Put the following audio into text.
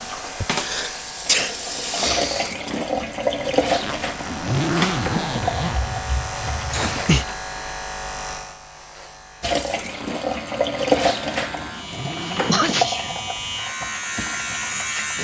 (no speech)